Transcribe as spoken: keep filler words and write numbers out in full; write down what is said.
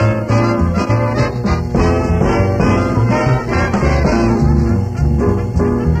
(no speech)